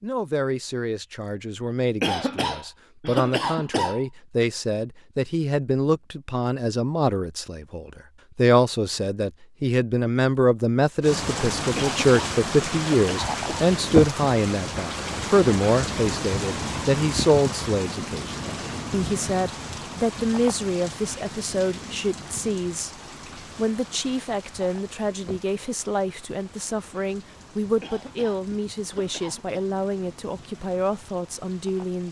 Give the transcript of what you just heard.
No very serious charges were made against Lewis, but on the contrary, they said that he had been looked upon as a moderate slaveholder. They also said that he had been a member of the Methodist Episcopal Church for 50 years and stood high in that body. Furthermore, they stated that he sold slaves occasionally. And he said that the misery of this episode should cease. When the chief actor in the tragedy gave his life to end the suffering, we would but ill meet his wishes by allowing it to occupy our thoughts unduly in